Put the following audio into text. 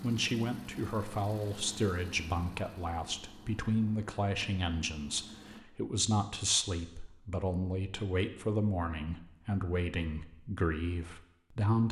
When she went to her foul steerage bunk at last, between the clashing engines, it was not to sleep, but only to wait for the morning, and waiting, grieve. Down